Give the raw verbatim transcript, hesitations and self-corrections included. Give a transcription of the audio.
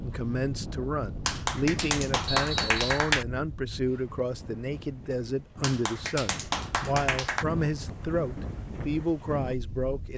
and commenced to run, leaping in a panic alone and unpursued across the naked desert under the sun, while from his throat feeble cries broke